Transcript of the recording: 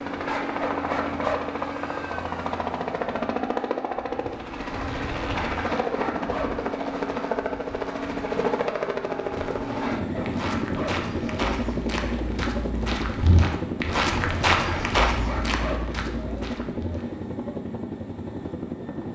(no speech)